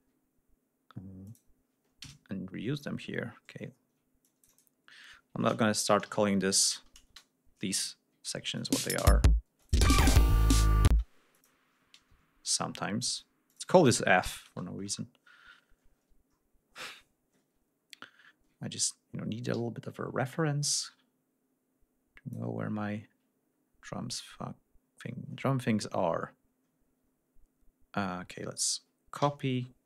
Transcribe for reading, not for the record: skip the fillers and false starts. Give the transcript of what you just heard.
and reuse them here. Okay. I'm not going to start calling these sections what they are. Sometimes let's call this F for no reason. I just need a little bit of a reference to know where my drum things are. Okay, let's copy